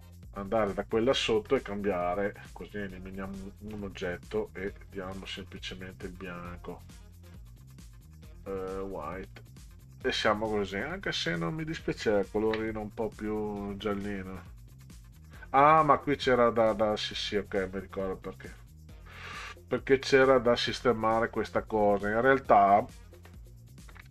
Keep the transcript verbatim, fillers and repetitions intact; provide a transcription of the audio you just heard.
andare da quella sotto e cambiare, così eliminiamo un oggetto e diamo semplicemente il bianco, uh, white, e siamo così, anche se non mi dispiace il colorino un po' più giallino. Ah, ma qui c'era da, da sì sì ok, mi ricordo perché perché c'era da sistemare questa cosa. In realtà